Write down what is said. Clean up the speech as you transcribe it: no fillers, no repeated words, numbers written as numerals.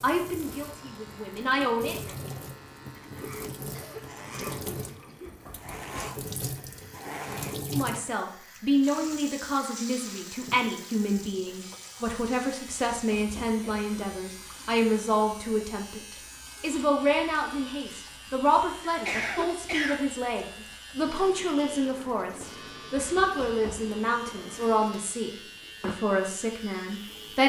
I've been guilty with women, I own it. Myself, be knowingly the cause of misery to any human being. But whatever success may attend my endeavors, I am resolved to attempt it. Isabel ran out in haste. The robber fled at the full speed of his legs. The poacher lives in the forest. The smuggler lives in the mountains or on the sea. For a sick man,